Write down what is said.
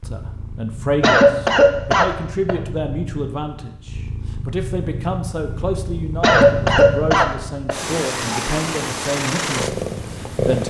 and fragrance, it may contribute to their mutual advantage. But if they become so closely united as to grow from the same source and depend on the same nutrients, then